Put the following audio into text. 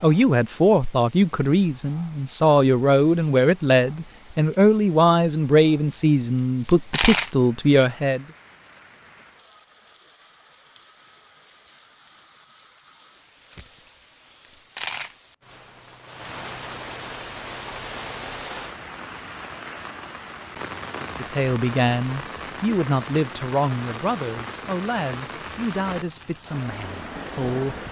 Oh, you had forethought, you could reason, and saw your road and where it led, and early, wise, and brave in season, put the pistol to your head. The tale began. You would not live to wrong your brothers. Oh, lad, you died as fits a man. Soul,